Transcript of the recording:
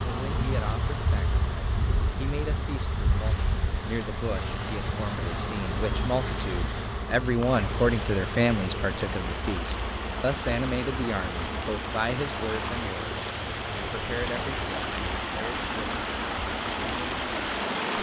and when he had offered the sacrifice, he made a feast for the multitude, near the bush he had formerly seen, which multitude, every one according to their families, partook of the feast. Thus animated the army, both by his words and word, and prepared every thing in the very beginning, and made the feast.